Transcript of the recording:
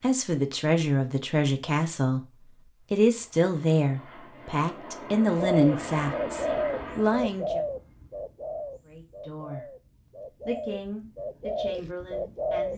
As for the treasure of the treasure castle, it is still there, packed in the linen sacks, lying just at the great door. The king, the chamberlain, and